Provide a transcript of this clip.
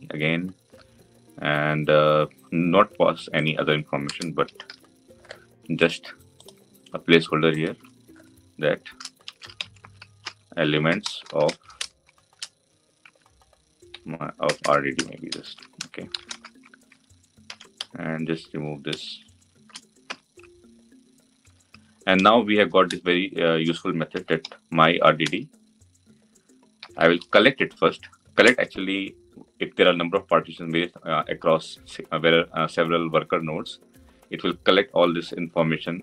again, and not pass any other information, but just a placeholder here that elements of RDD, maybe this. Okay, and just remove this. And now we have got this very useful method that my RDD. I will collect it first. Collect actually if there are a number of partitions based across several worker nodes. It will collect all this information